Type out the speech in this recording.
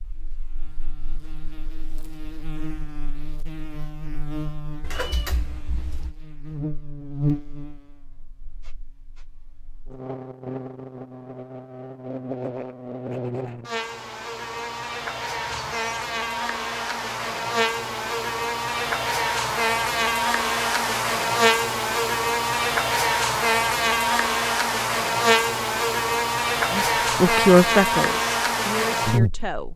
With pure freckles nearest your toe.